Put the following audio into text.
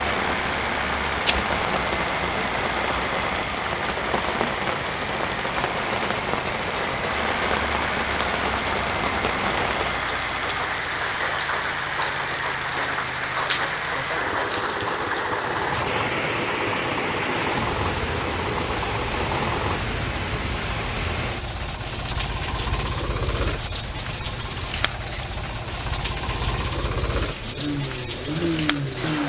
(no speech)